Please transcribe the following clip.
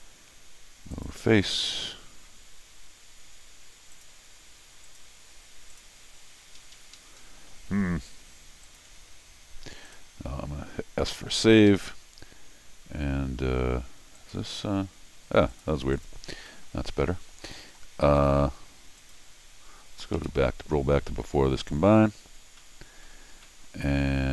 No face. I'm going to hit S for save. And is this... that was weird. That's better. Let's go roll back to before this combine. And